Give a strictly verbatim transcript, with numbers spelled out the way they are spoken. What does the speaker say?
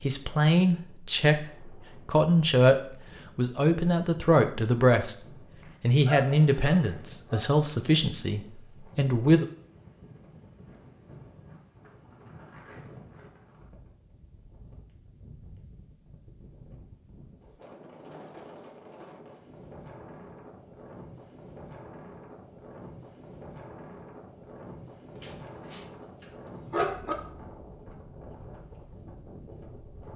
His plain check cotton shirt was open at the throat to the breast, and he had an independence, a self sufficiency, and withal